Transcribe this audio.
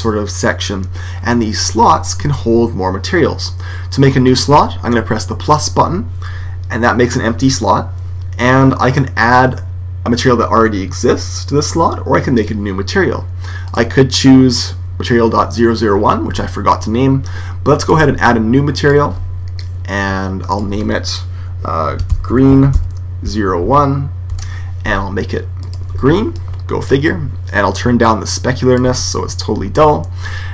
sort of section, and these slots can hold more materials. To make a new slot, I'm going to press the plus button, and that makes an empty slot, and I can add a material that already exists to the slot, or I can make a new material. I could choose material.001, which I forgot to name, but let's go ahead and add a new material, and I'll name it green 01, and I'll make it green, go figure, and I'll turn down the specularness so it's totally dull.